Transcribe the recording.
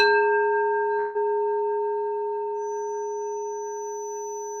(no speech)